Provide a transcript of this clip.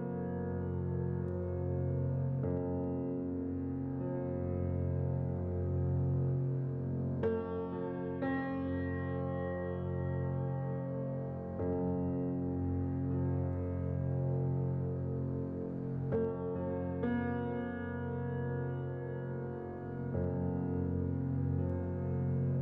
(no speech)